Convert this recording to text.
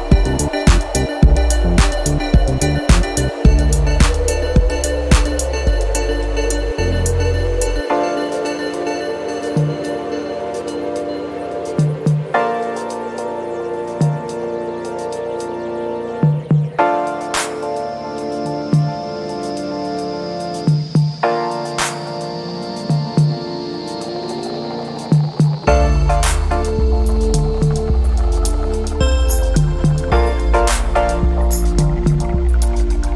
(no speech)